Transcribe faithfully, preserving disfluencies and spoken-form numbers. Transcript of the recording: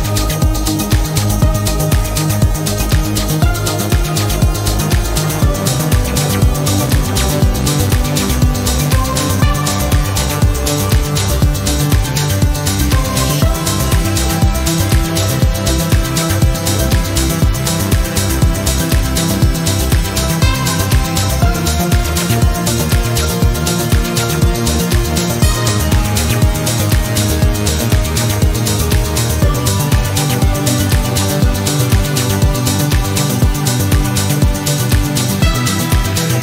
(no speech)